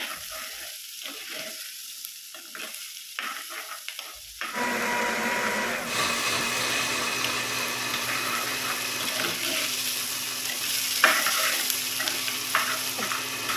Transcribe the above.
(no speech)